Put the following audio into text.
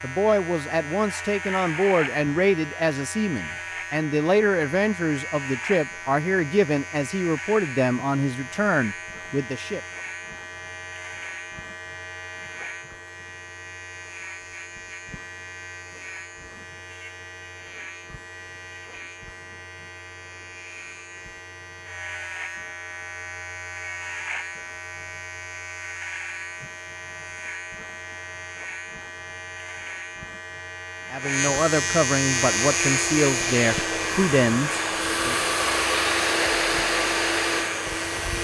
The boy was at once taken on board and rated as a seaman, and the later adventures of the trip are here given as he reported them on his return with the ship. Having no other covering but what conceals their credence,